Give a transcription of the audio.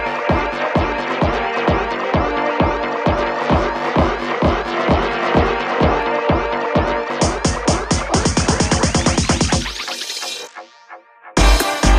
(no speech)